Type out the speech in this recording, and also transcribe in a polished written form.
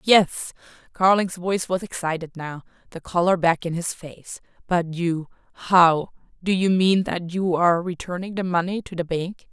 Yes, Carling's voice was excited now, the color back in his face. But how? Do you mean that you are returning the money to the bank?